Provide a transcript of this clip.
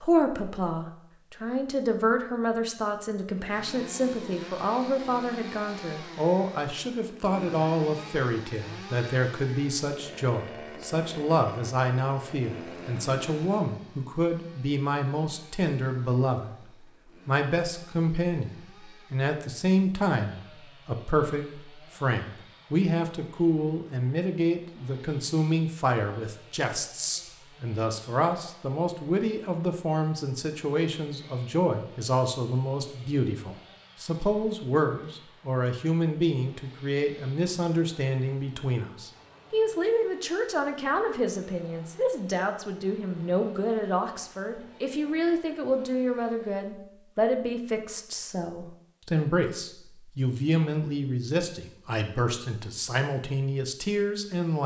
Poor papa!" trying to divert her mother's thoughts into compassionate sympathy for all her father had gone through. "Oh, I should have thought it all a fairy tale, that there could be such joy, such love as I now feel, and such a woman who could be my most tender beloved, my best companion, and at the same time a perfect friend. We have to cool and mitigate the consuming fire with jests, and thus for us the most witty of the forms and situations of joy is also the most beautiful. Suppose words or a human being to create a misunderstanding between us." He is leaving the church on account of his opinions. His doubts would do him no good at Oxford. If you really think it will do your mother good, let it be fixed so. Embrace. You vehemently resisting, I burst into simultaneous tears and